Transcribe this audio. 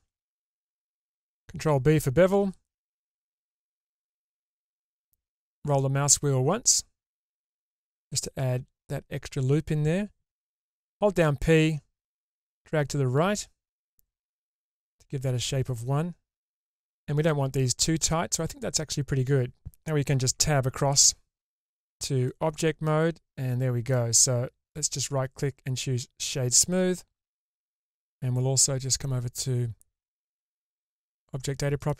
Control B for bevel. Roll the mouse wheel once, just to add that extra loop in there. Hold down P, drag to the right, to give that a shape of 1. And we don't want these too tight, so I think that's actually pretty good. Now we can just tab across to object mode, and there we go. So let's just right click and choose Shade Smooth. And we'll also just come over to Object Data Properties.